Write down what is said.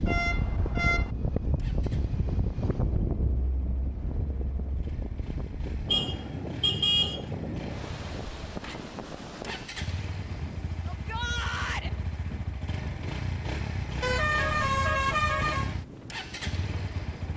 (no speech)